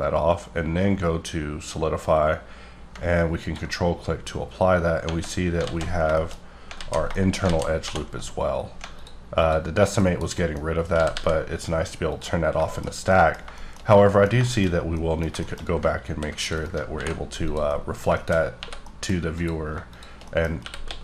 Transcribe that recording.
that off, and then go to solidify, and we can control click to apply that, and we see that we have our internal edge loop as well. The Decimate was getting rid of that, but it's nice to be able to turn that off in the stack. However, I do see that we will need to go back and make sure that we're able to reflect that to the viewer and